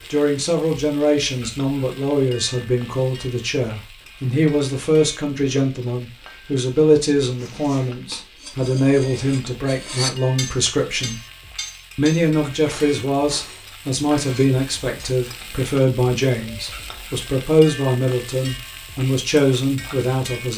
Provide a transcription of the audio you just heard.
During several generations, none but lawyers had been called to the chair, and he was the first country gentleman whose abilities and requirements had enabled him to break that long prescription. Minion of Jeffreys was, as might have been expected, preferred by James, was proposed by Middleton, and was chosen without opposition.